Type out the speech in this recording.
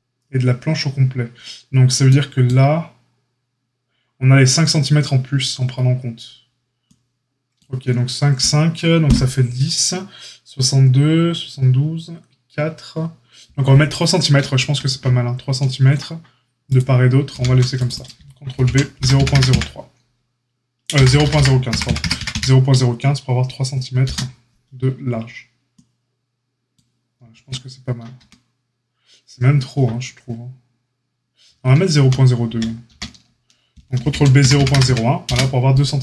et de la planche au complet. Donc ça veut dire que là, on a les 5 cm en plus en prenant en compte. Ok, donc 5, 5, donc ça fait 10, 62, 72, 4. Donc on va mettre 3 cm, je pense que c'est pas mal, hein. 3 cm de part et d'autre, on va laisser comme ça. CTRL B, 0.03. 0.015, pardon. 0.015 pour avoir 3 cm de large. Voilà, je pense que c'est pas mal. C'est même trop, hein, je trouve. On va mettre 0.02. Donc CTRL B 0.01, voilà, pour avoir 2 cm.